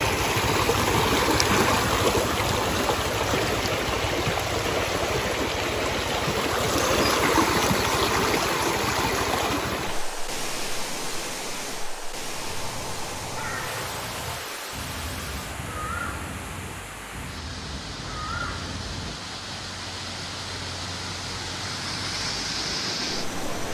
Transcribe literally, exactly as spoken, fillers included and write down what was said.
(no speech)